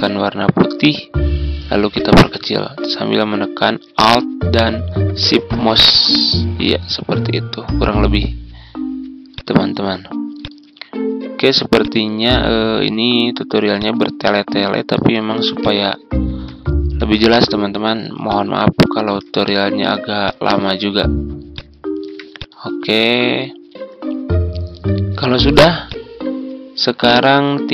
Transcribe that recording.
akan warna putih, lalu kita perkecil sambil menekan Alt dan Shift mouse. Iya, seperti itu kurang lebih, teman-teman. Oke, sepertinya ini tutorialnya bertele-tele, tapi memang supaya lebih jelas, teman-teman. Mohon maaf kalau tutorialnya agak lama juga. Oke, kalau sudah, sekarang